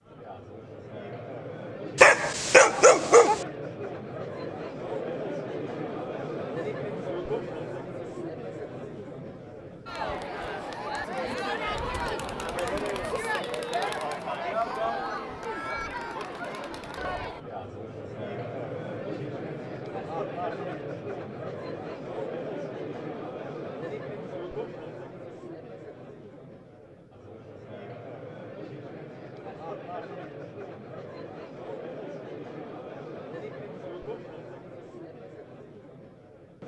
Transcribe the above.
(no speech)